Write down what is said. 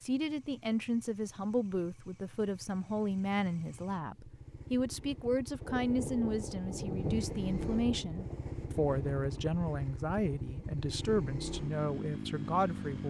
Seated at the entrance of his humble booth with the foot of some holy man in his lap, he would speak words of kindness and wisdom as he reduced the inflammation. For there is general anxiety and disturbance to know if Sir Godfrey will